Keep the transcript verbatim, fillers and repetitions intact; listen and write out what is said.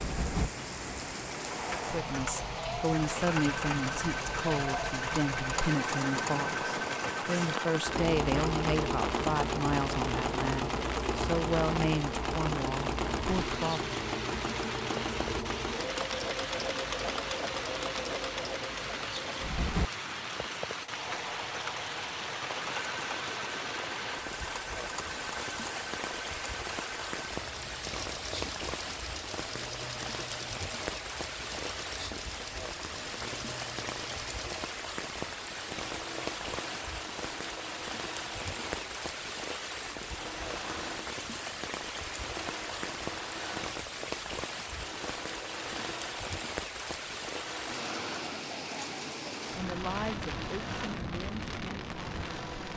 Goodness, but when he suddenly from intense cold to damp and penetrating fogs. During the first day they only made about five miles on that land, so well named Cornwall. Poor Crawford! And the lives of eighteen men